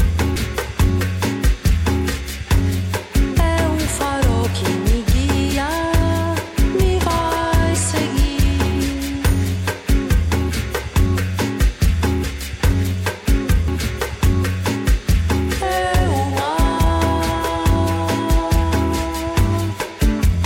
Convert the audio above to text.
(no speech)